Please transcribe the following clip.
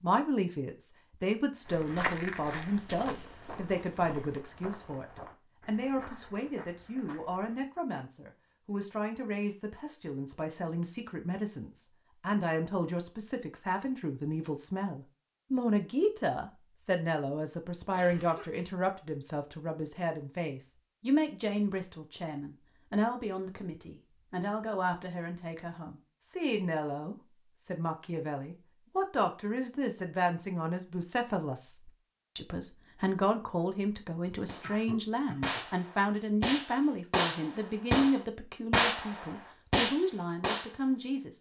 My belief is they would stone the Holy Father himself if they could find a good excuse for it. And they are persuaded that you are a necromancer who is trying to raise the pestilence by selling secret medicines. And I am told your specifics have in truth an evil smell. Mona Gita, said Nello as the perspiring doctor interrupted himself to rub his head and face. You make Jane Bristol chairman, and I'll be on the committee, and I'll go after her and take her home. See, Nello, said Machiavelli, what doctor is this advancing on his Bucephalus? And God called him to go into a strange land, and founded a new family for him, the beginning of the peculiar people, to whose line was to come Jesus.